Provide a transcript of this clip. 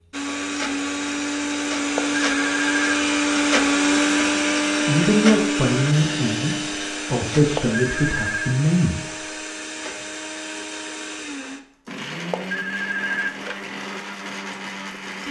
Even your funny and also shows it has been named.